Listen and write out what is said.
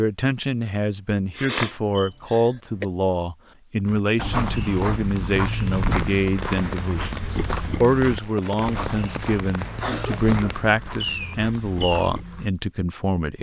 Your attention has been heretofore called to the law in relation to the organization of brigades and divisions. Orders were long since given to bring the practice and the law into conformity.